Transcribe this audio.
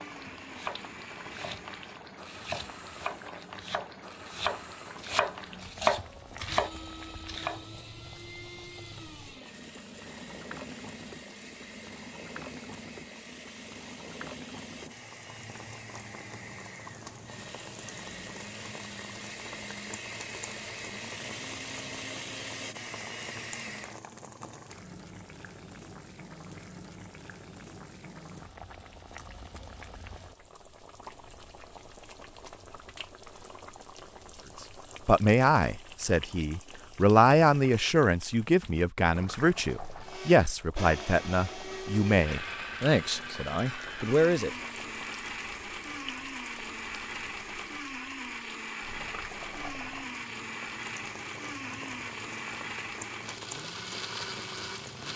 "But may I," said he, "rely on the assurance you give me of Ganem's virtue?" "Yes," replied Fetnah, "you may." "Thanks," said I, "but where is it?"